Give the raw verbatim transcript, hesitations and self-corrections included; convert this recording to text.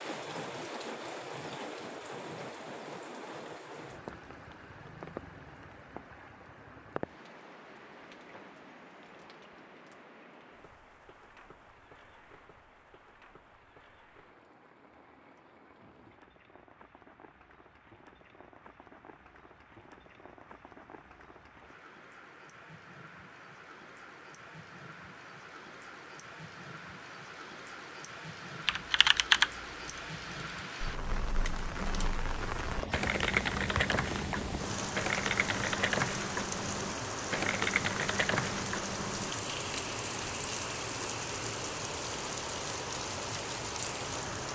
(no speech)